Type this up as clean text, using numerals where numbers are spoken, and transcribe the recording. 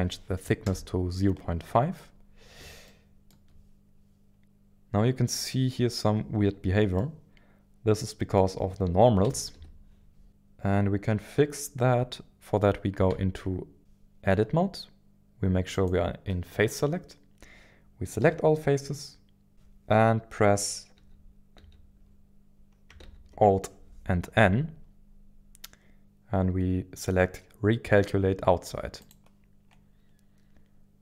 change the thickness to 0.5. Now you can see here some weird behavior. This is because of the normals. And we can fix that. For that we go into edit mode. We make sure we are in face select. We select all faces and press Alt and N. And we select recalculate outside.